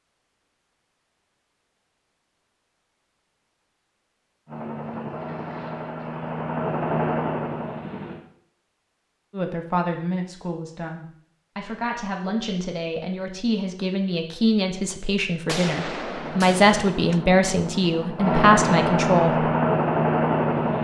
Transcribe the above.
Good, their father the minute school was done. I forgot to have luncheon today, and your tea has given me a keen anticipation for dinner. My zest would be embarrassing to you and past my control.